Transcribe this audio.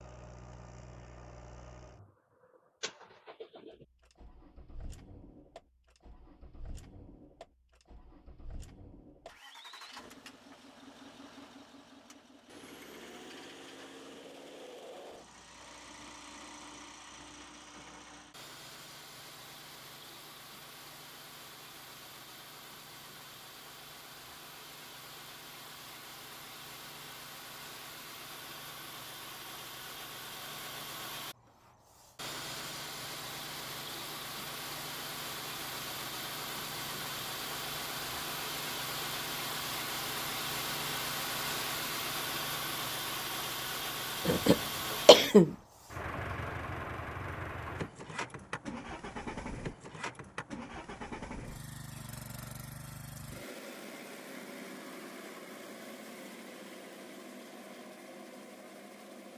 (no speech)